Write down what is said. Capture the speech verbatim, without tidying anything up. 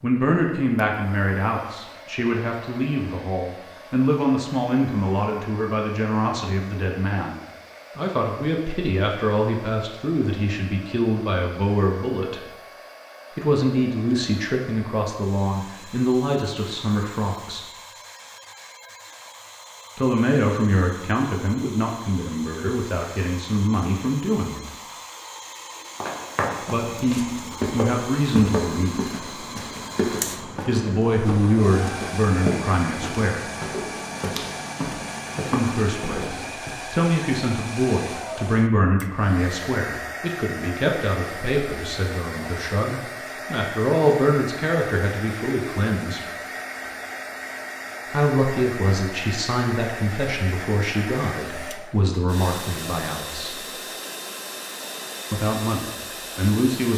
When Bernard came back and married Alice, she would have to leave the Hall and live on the small income allotted to her by the generosity of the dead man. I thought it would be a pity after all he passed through that he should be killed by a Boer bullet. It was indeed Lucy tripping across the lawn in the lightest of summer frocks. Tolomeo, from your account of him, would not commit a murder without getting some money from doing it. But he, you have reason to believe, is the boy who lured Bernard to Crimea Square. In the first place, tell me if you sent a boy to bring Bernard to Crimea Square. It couldn't be kept out of the papers, said Lord with a shrug. After all, Bernard's character had to be fully cleansed. How lucky it was that she signed that confession before she died, was the remark made by Alice. Without money, and Lucy was